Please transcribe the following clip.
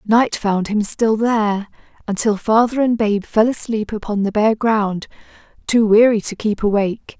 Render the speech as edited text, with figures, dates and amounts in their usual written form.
Night found him still there, until father and babe fell asleep upon the bare ground, too weary to keep awake.